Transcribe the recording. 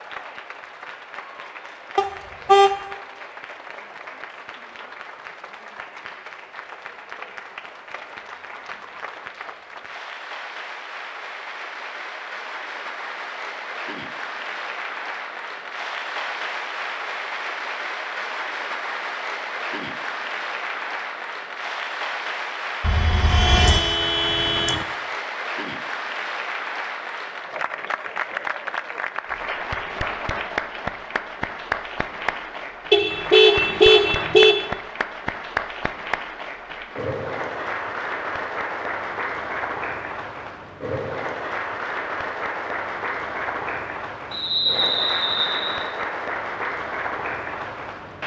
(no speech)